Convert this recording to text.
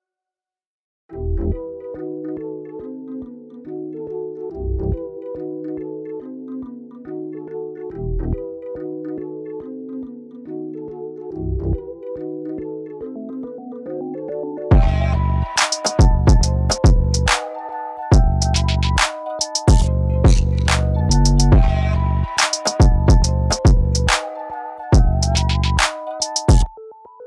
(no speech)